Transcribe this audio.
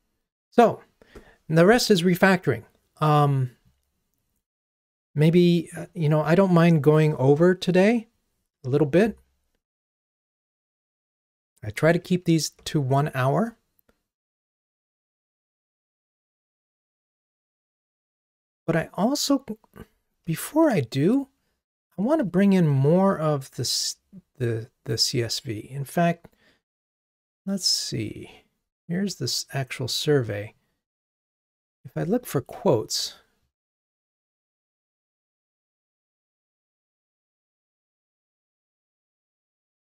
So the rest is refactoring. Maybe, you know, I don't mind going over today a little bit. I try to keep these to 1 hour. But I also, before I do, I want to bring in more of the CSV. In fact, let's see. Here's this actual survey. If I look for quotes,